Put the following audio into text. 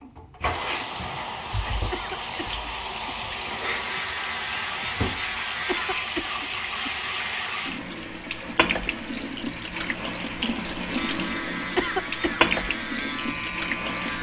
(no speech)